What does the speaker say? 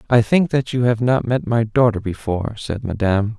"I think that you have not met my daughter before," said Madame.